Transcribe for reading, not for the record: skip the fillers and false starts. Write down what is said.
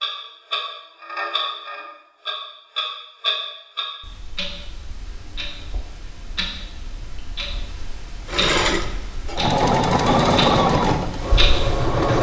(no speech)